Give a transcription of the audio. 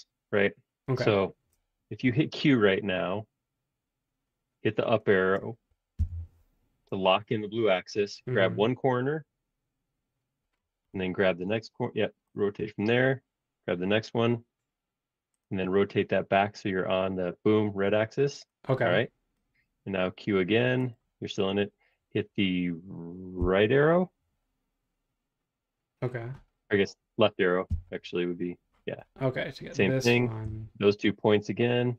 right? Okay. So if you hit Q right now, hit the up arrow to lock in the blue axis, grab one corner, and then grab the next corner. Yep, rotate from there, grab the next one, and then rotate that back so you're on the boom red axis. Okay. All right. And now Q again. You're still in it. Hit the right arrow. Okay. I guess left arrow actually would be, yeah. Okay. So same thing. One. Those 2 points again.